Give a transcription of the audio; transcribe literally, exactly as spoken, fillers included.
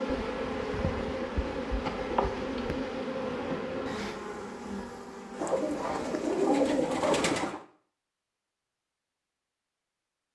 (no speech)